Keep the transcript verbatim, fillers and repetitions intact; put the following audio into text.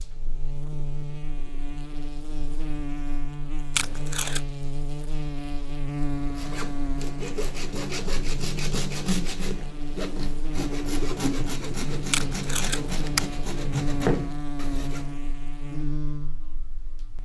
(no speech)